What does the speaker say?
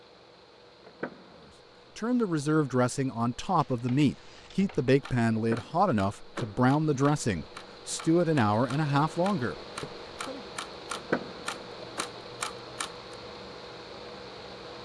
Turn the reserve dressing on top of the meat. Heat the bake pan lid hot enough to brown the dressing. Stew it 1.5 hours longer.